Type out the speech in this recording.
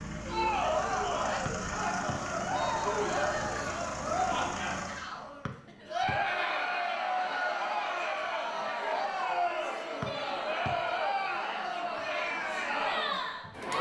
(no speech)